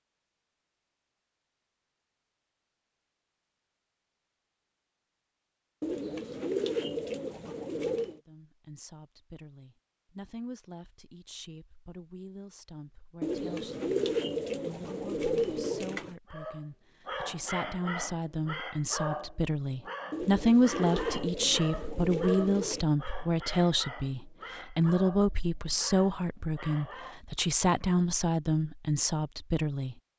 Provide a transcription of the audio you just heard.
And sobbed bitterly. Nothing was left to eat sheep but a wee little stump where a tail should be. And the little old was so heartbroken that she sat down beside them and sobbed bitterly. Nothing was left to eat sheep but a wee little stump where a tail should be. And Little Bo Peep was so heartbroken that she sat down beside them and sobbed bitterly.